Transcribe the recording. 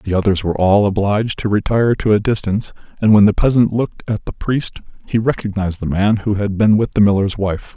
The others were all obliged to retire to a distance, and when the peasant looked at the priest, he recognized the man who had been with the miller's wife.